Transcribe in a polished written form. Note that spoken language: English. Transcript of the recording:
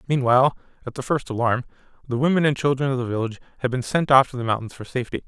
Meanwhile, at the first alarm, the women and children of the village had been sent off to the mountains for safety.